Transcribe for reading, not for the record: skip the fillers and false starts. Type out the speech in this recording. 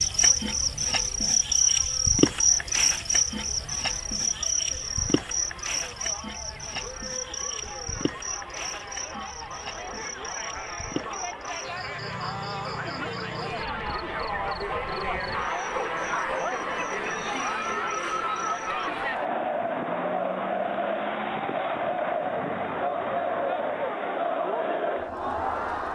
(no speech)